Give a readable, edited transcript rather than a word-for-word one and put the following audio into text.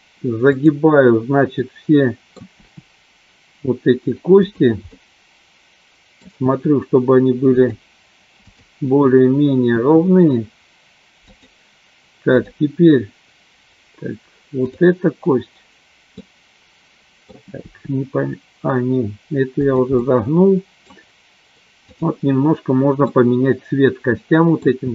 загибаю, значит, все вот эти кости. Смотрю, чтобы они были более-менее ровные. Так, теперь так, вот эта кость. Так, не эту я уже загнул. Вот немножко можно поменять цвет костям вот этим.